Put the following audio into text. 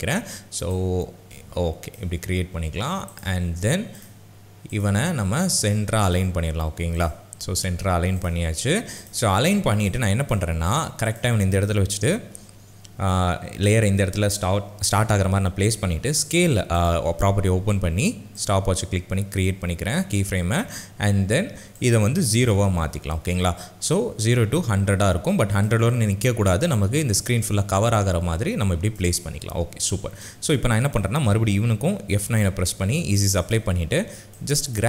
வைக்கிறேன். So okay இப்படி create பண்ணிக்கலாம். அண்ட் தென் இவனை நம்ம சென்டராக அலைன் பண்ணிடலாம். ஓகேங்களா? ஸோ சென்டராக அலைன் பண்ணியாச்சு. ஸோ அலைன் பண்ணிவிட்டு நான் என்ன பண்ணுறேன்னா கரெக்டாக இவன் இந்த இடத்துல வச்சுட்டு லேயர் இந்த இடத்துல ஸ்டார்ட் ஆகிற மாதிரி நான் ப்ளேஸ் பண்ணிவிட்டு ஸ்கேல் ப்ராப்பர்ட்டி ஓப்பன் பண்ணி ஸ்டாப் வாட்ச் கிளிக் பண்ணி க்ரியேட் பண்ணிக்கிறேன் கீ ஃப்ரேமை. அண்ட் தென் இதை வந்து 0வாக மாற்றிக்கலாம். ஓகேங்களா? ஸோ 0 to 100 இருக்கும். பட் 100 நிற்கக்கூடாது. நமக்கு இந்த ஸ்க்ரீன் ஃபுல்லாக கவர் ஆகிற மாதிரி நம்ம இப்படி ப்ளேஸ் பண்ணிக்கலாம். Okay super. ஸோ இப்போ நான் என்ன பண்ணுறேன்னா மறுபடியும் இவனுக்கும் F9 ப்ரெஸ் பண்ணி ஈஸிஸ் அப்ளை பண்ணிவிட்டு ஜஸ்ட்